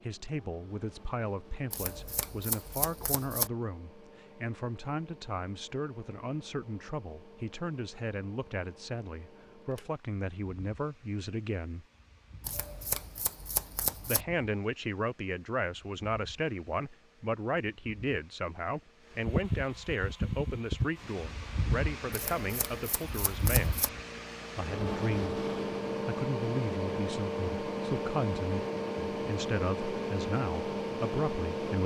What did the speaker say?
His table, with its pile of pamphlets, was in a far corner of the room, and from time to time, stirred with an uncertain trouble, he turned his head and looked at it sadly, reflecting that he would never use it again. The hand in which he wrote the address was not a steady one, but write it he did somehow, and went downstairs to open the street door, ready for the coming of the poulterer's man. I hadn't dreamed. I couldn't believe you would be so good, so kind to me, instead of, as now, abruptly and